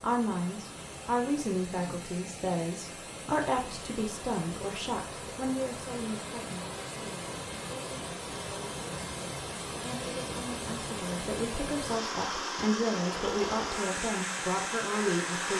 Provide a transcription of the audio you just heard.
Our minds, our reasoning faculties, that is, are apt to be stunned or shocked when we are suddenly frightened or and it is only afterward that we pick ourselves up and realize what we ought to have done. Brought her on leave with